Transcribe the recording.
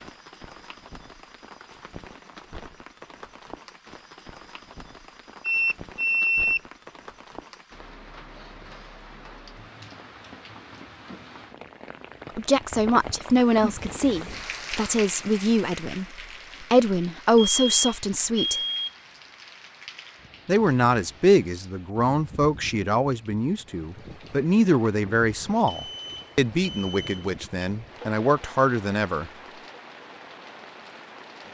Object so much if no one else could see. That is, with you, Edwin. Edwin, oh, so soft and sweet. They were not as big as the grown folks she had always been used to, but neither were they very small. I had beaten the Wicked Witch then, and I worked harder than ever.